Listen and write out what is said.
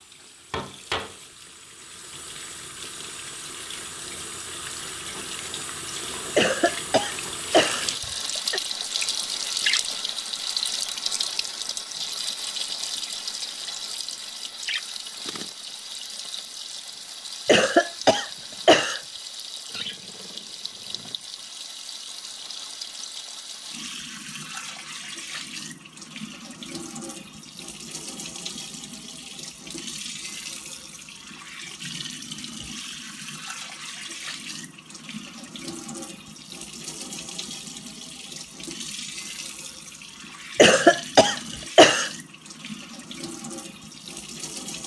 (no speech)